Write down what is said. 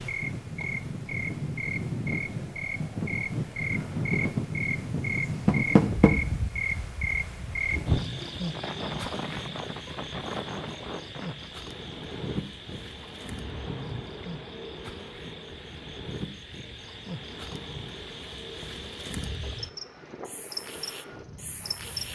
(no speech)